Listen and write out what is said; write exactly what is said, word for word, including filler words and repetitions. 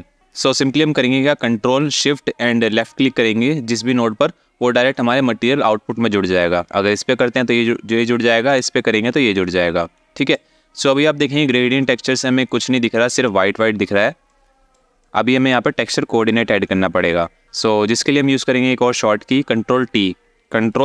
सो so, simply हम करेंगे क्या, control shift and left click करेंगे जिस भी नोड पर, वो डायरेक्ट हमारे मटेरियल आउटपुट में जुड़ जाएगा। अगर इस पर करते हैं तो ये जो ये जुड़ जाएगा, इस पर करेंगे तो ये जुड़ जाएगा। ठीक है, सो so, अभी आप देखेंगे ग्रेडियंट टेक्सचर से हमें कुछ नहीं दिख रहा, सिर्फ वाइट वाइट दिख रहा है। अभी हमें यहाँ पर टेक्सचर कोऑर्डिनेट ऐड करना पड़ेगा। सो so, जिसके लिए हम यूज़ करेंगे एक और शॉर्ट की, कंट्रोल टी। कंट्रोल